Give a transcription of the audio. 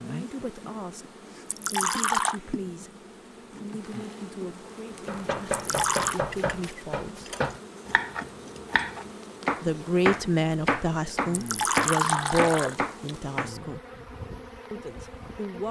I do but ask, so do what you please. Only believe me to a great injustice if you think me false. The great man of Tarascon was born in Tarascon.